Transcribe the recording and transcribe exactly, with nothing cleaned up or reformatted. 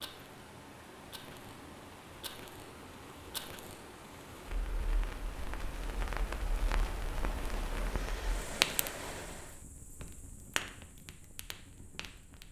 (no speech)